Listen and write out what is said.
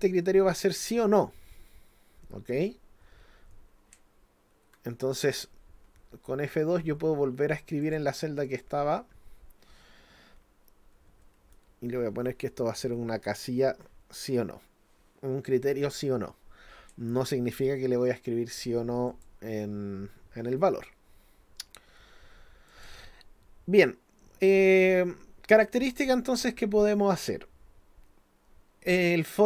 este criterio va a ser sí o no. ¿Ok? Entonces, con F2 yo puedo volver a escribir en la celda que estaba. Y le voy a poner que esto va a ser una casilla sí o no. Un criterio sí o no. No significa que le voy a escribir sí o no en el valor. Bien. Característica entonces que podemos hacer. El for